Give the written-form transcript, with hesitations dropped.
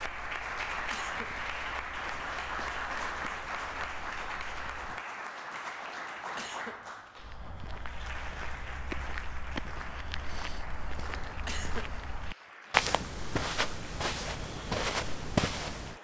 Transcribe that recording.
(no speech)